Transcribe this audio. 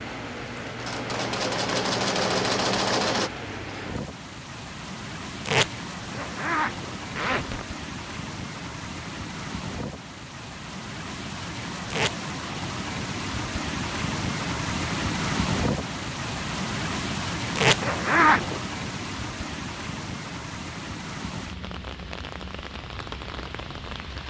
(no speech)